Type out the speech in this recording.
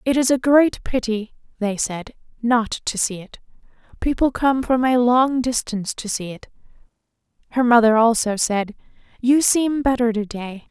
"It is a great pity," they said, "not to see it. People come from a long distance to see it." Her mother also said, "You seem better today.